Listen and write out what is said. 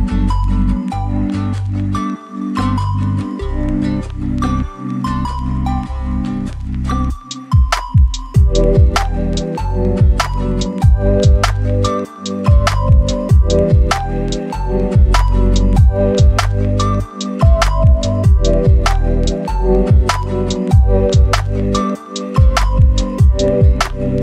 (no speech)